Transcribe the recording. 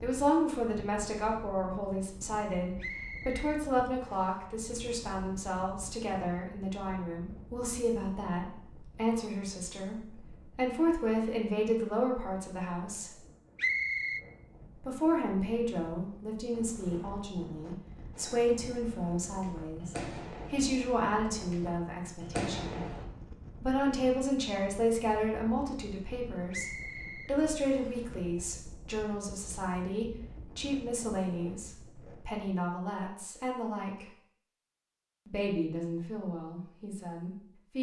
It was long before the domestic uproar wholly subsided, but towards 11 o'clock the sisters found themselves together in the drawing room. "We'll see about that," answered her sister, and forthwith invaded the lower parts of the house. Before him, Pedro, lifting his feet alternately, swayed to and fro sideways, his usual attitude of expectation. But on tables and chairs lay scattered a multitude of papers, illustrated weeklies, journals of society, cheap miscellanies, penny novelettes, and the like. "Baby doesn't feel well," he said.